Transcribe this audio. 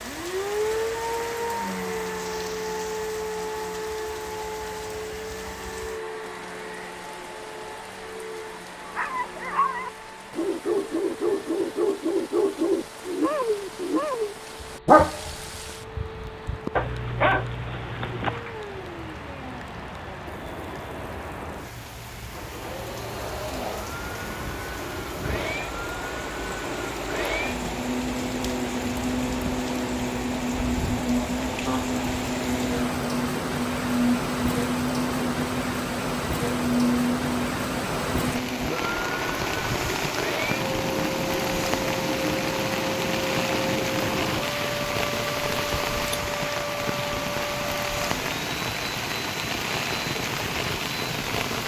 (no speech)